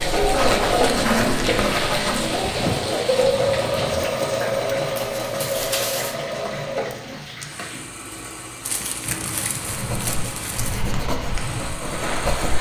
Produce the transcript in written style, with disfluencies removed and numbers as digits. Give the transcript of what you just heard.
(no speech)